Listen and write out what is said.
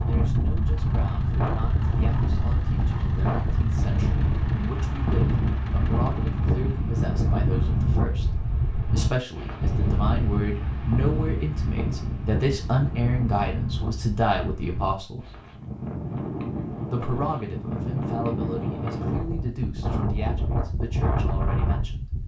There is no just ground for non-theatricality to the 19th century in which we live, a prerogative clearly possessed by those of the first, especially as the divine word nowhere intimates that this unerring guidance was to die with the apostles. The prerogative of infallibility is clearly deduced from the attributes of the Church already mentioned.